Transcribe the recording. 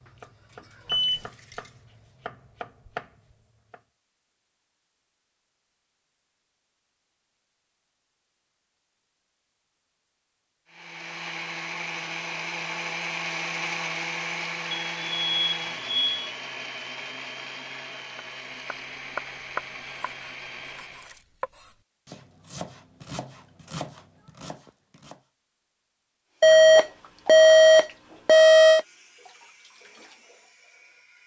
(no speech)